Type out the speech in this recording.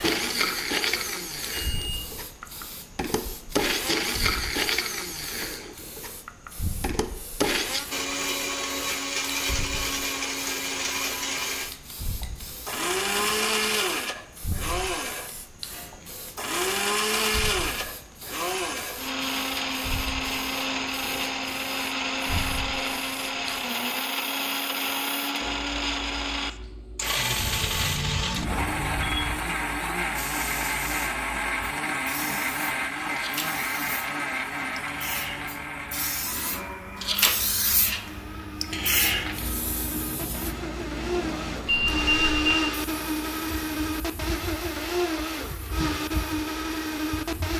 (no speech)